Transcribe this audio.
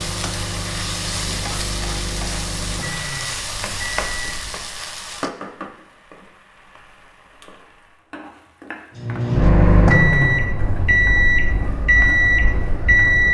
(no speech)